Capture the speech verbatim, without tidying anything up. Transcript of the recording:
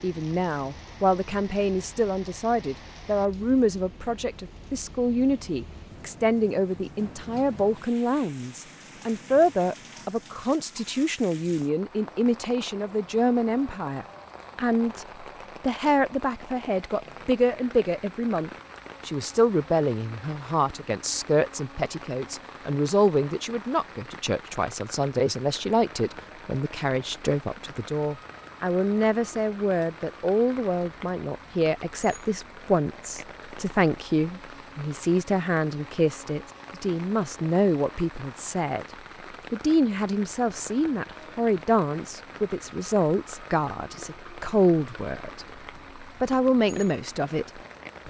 Even now, while the campaign is still undecided, there are rumours of a project of fiscal unity extending over the entire Balkan lands, and further, of a constitutional union in imitation of the German Empire. And the hair at the back of her head got bigger and bigger every month. She was still rebelling in her heart against skirts and petticoats, and resolving that she would not go to church twice on Sundays unless she liked it, when the carriage drove up to the door. I will never say a word that all the world might not hear, except this once, to thank you. And he seized her hand and kissed it. The Dean must know what people had said. The Dean had himself seen that horrid dance, with its results. Guard is a cold word, but I will make the most of it.